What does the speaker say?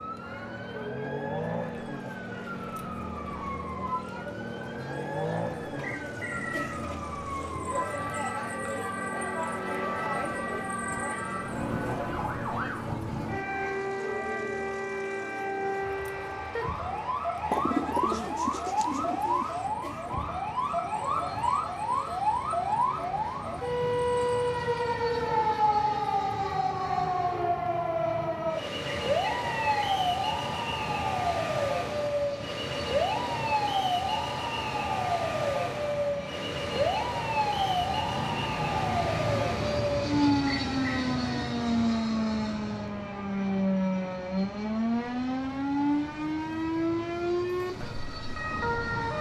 (no speech)